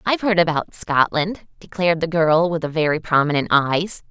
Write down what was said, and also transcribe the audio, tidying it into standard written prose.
"I've heard about Scotland," declared the girl with the very prominent eyes.